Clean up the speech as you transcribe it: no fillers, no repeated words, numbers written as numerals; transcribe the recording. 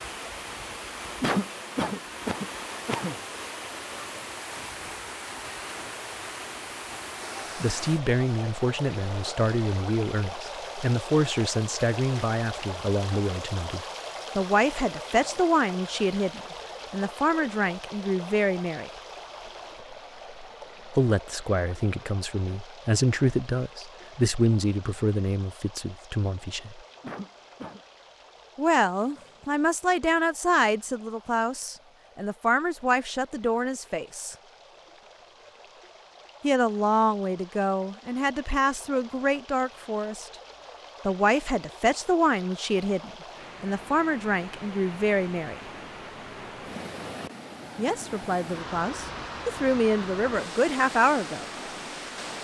The steed bearing the unfortunate man was started in real earnest, and the forester sent staggering by after along the way to Moby. The wife had to fetch the wine which she had hidden, and the farmer drank and grew very merry. Oh, let the squire think it comes from me, as in truth it does, this whimsy to prefer the name of Fitzooth to Montfichet. Well, I must lie down outside, said Little Klaus, and the farmer's wife shut the door in his face. He had a long way to go, and had to pass through a great dark forest. The wife had to fetch the wine which she had hidden, and the farmer drank and grew very merry. Yes, replied Little Klaus, you threw me into the river a good half hour ago.